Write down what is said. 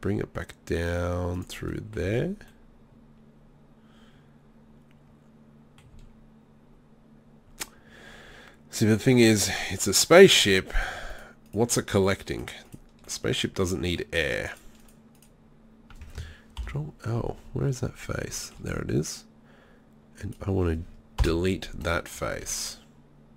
bring it back down through there. See, the thing is, it's a spaceship. What's it collecting? The spaceship doesn't need air. Oh, where is that face? There it is. And I want to delete that face.